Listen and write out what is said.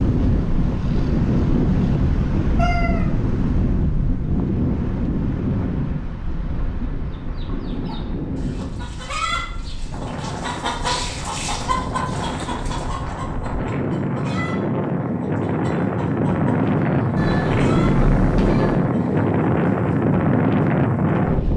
(no speech)